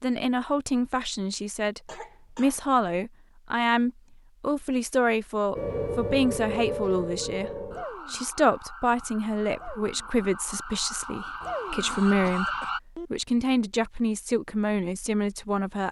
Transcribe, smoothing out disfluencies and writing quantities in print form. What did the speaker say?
Then in a halting fashion she said, "Miss Harlowe, I am awfully sorry for being so hateful all this year." She stopped, biting her lip, which quivered suspiciously. Package from Miriam, which contained a Japanese silk kimono similar to one of her